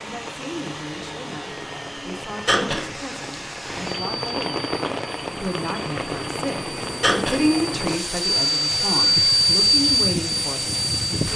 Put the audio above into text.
That same evening in China, we saw George's cousin and Rob Butterworth, who had not yet got sick, sitting in the trees by the edge of the swamp, looking and waiting for him.